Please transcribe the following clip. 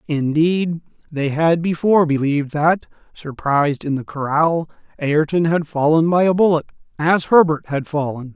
Indeed, they had before believed that, surprised in the corral, Ayrton had fallen by a bullet, as Herbert had fallen.